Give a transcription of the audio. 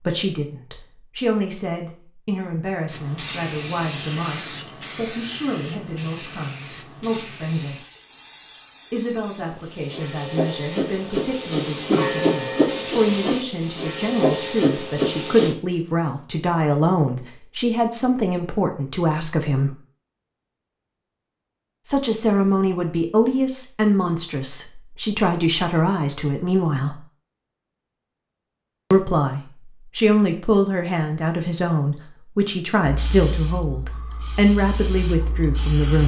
But she didn't. She only said, in her embarrassment rather wise remark, that he surely had been most kind, most friendly. Isabel's application of that measure had been particularly keen today, for in addition to the general truth that she couldn't leave Ralph to die alone, she had something important to ask of him. Such a ceremony would be odious and monstrous. She tried to shut her eyes to it meanwhile. Reply. She only pulled her hand out of his own, which he tried still to hold, and rapidly withdrew from the room.